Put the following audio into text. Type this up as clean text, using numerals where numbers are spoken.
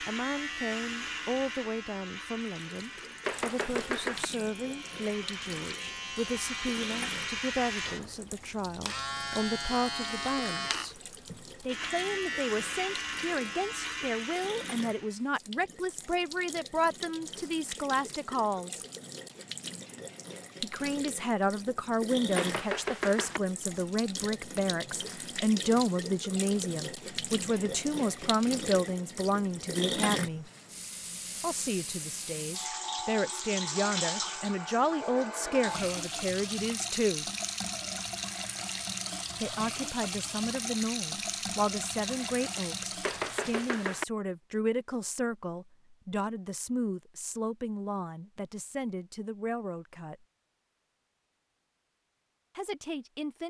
A man came all the way down from London for the purpose of serving Lady George with a subpoena to give evidence at the trial on the part of the barons. They claim that they were sent here against their will and that it was not reckless bravery that brought them to these scholastic halls. He craned his head out of the car window to catch the first glimpse of the red brick barracks and dome of the gymnasium, which were the two most prominent buildings belonging to the academy. "I'll see you to the stage. There it stands yonder, and a jolly old scarecrow of a carriage it is, too." They occupied the summit of the knoll, while the 7 great oaks, standing in a sort of druidical circle, dotted the smooth, sloping lawn that descended to the railroad cut. "Hesitate, infant!"